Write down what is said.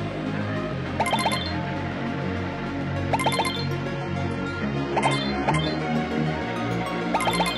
(no speech)